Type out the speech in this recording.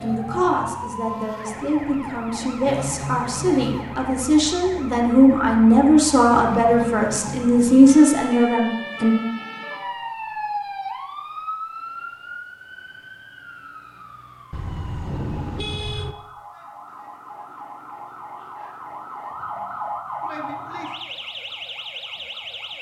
And the cause is that the state become to this, our city, a physician than whom I never saw a better versed in diseases and their